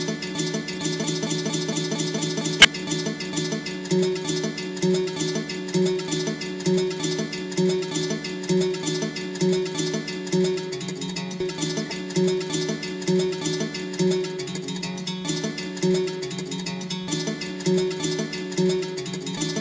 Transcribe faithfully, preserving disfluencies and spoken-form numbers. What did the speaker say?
(no speech)